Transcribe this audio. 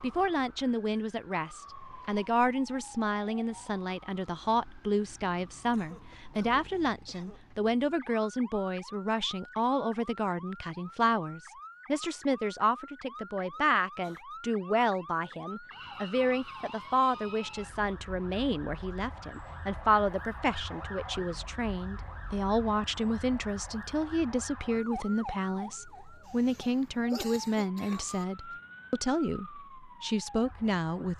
Before luncheon, the wind was at rest, and the gardens were smiling in the sunlight under the hot blue sky of summer. And after luncheon, the Wendover girls and boys were rushing all over the garden cutting flowers. Mr. Smithers offered to take the boy back and do well by him, averring that the father wished his son to remain where he left him and follow the profession to which he was trained. They all watched him with interest until he had disappeared within the palace, when the king turned to his men and said, "I'll tell you." She spoke now with